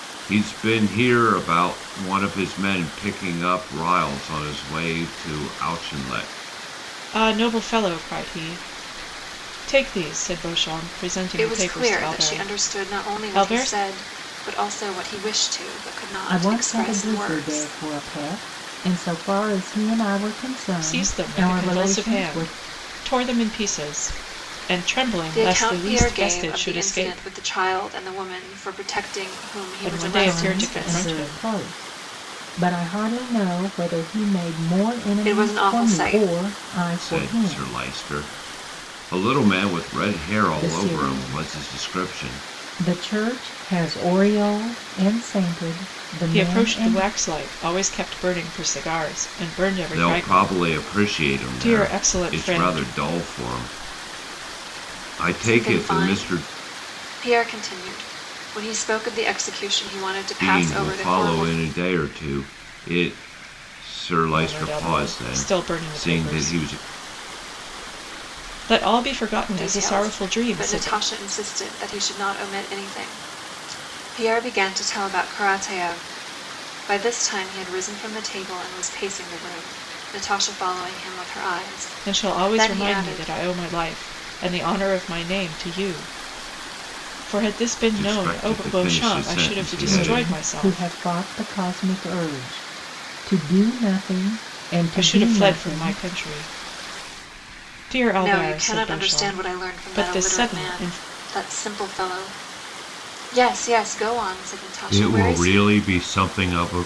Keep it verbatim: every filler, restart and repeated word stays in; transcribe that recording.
He's been here about one of his men picking up Riles on his way to Auchinleck. Ah, noble fellow, cried he. Take these, said Beauchamp, presenting the papers to Albert. It was clear that she understood not only what Albert? he said, but also what he wished to, but could not I once had a blizzard there for a pet, and so far as he and I were concerned, seized them with a convulsive hand, were... tore them in pieces, and trembling the lest the least vestige should escape. With the child and the woman for protecting whom he and was one day appeared to confront him. Close. But I hardly know whether he made more enemies it was an awful for me sight. or I for said him. Sir Leicester. A little man with red hair all the over him was his description. The church has aureoled and sainted the He approached the waxlight, always kept burning for cigars, and burned every They'll fragment. probably appreciate him Dear there. excellent it's friend. It's rather dull for him. I take Something it that Mister Pierre continued. When he spoke of the execution he wanted to pass Dean over will the follow in a day or two. It... Sir Leicester paused then, still burning the seeing papers. that he was... Let all be forgotten Details, as a sorrowful dream, But Natasha it. insisted that he should not omit anything. Pierre began to tell about Karatáev. By this time he had risen from the table and was pacing the room, Natasha following him with her eyes. And shall always then remind added, me that I owe my life, and the honor of my name to you. For had this been known over Beauchamp, I should have destroyed myself. Who have fought the cosmic urge, to do nothing, and to I should have fled nothing. from my country. Dear Albert, no, you cannot understand what I learned from but that illiterate man, that simple fellow. Yes, yes, go on, said Natasha. It will really be something of a